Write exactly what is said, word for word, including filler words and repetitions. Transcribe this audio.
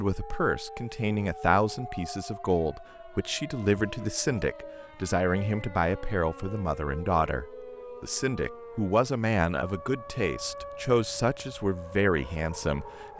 with a purse containing a thousand pieces of gold, which she delivered to the syndic, desiring him to buy apparel for the mother and daughter. The syndic, who was a man of a good taste, chose such as were very handsome,